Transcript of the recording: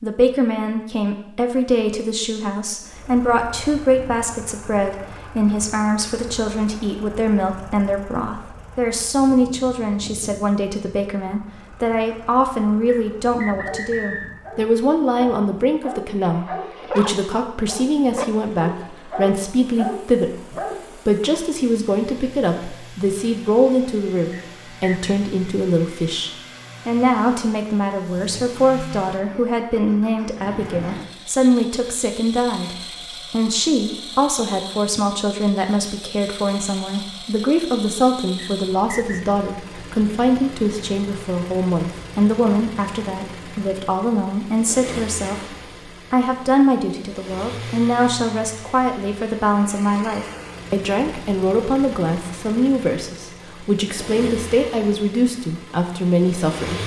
The baker man came every day to the shoe house and brought 2 great baskets of bread in his arms for the children to eat with their milk and their broth. "There are so many children," she said one day to the baker man, "that I often really don't know what to do." There was one lying on the brink of the canal, which the cock, perceiving as he went back, ran speedily thither. But just as he was going to pick it up, the seed rolled into the river and turned into a little fish. And now, to make the matter worse, her 4th daughter, who had been named Abigail, suddenly took sick and died. And she also had 4 small children that must be cared for in some way. The grief of the Sultan for the loss of his daughter confined him to his chamber for a whole month. And the woman, after that, lived all alone and said to herself, "I have done my duty to the world, and now shall rest quietly for the balance of my life." I drank and wrote upon the glass some new verses, which explained the state I was reduced to after many sufferings.